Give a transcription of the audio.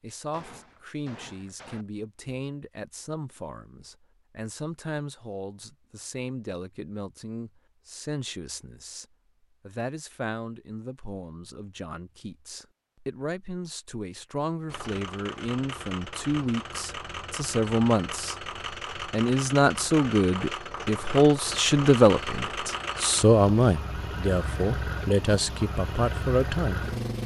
A soft cream cheese can be obtained at some farms, and sometimes holds the same delicate melting sensuousness that is found in the poems of John Keats. It ripens to a stronger flavor in from 2 weeks to several months, and is not so good if holes should develop in it. So am I. Therefore, let us keep apart for a time.